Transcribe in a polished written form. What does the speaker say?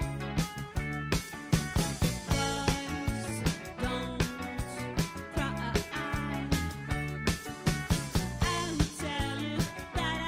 (no speech)